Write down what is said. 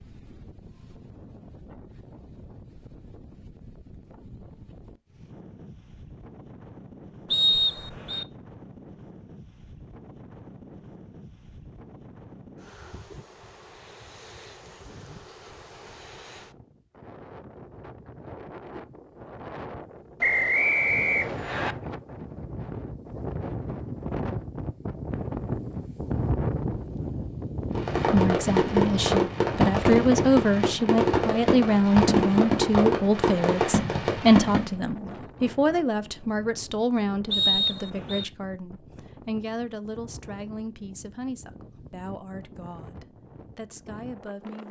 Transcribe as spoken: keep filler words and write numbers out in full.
Nor exactly as she, but after it was over, she went quietly round to one or two old favourites, and talked to them a little. Before they left, Margaret stole round to the back of the vicarage garden, and gathered a little straggling piece of honeysuckle. "Thou art God! That sky above me